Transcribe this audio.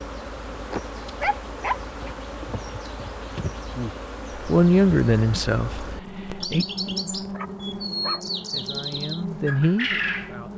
one younger than himself. As I am than he? About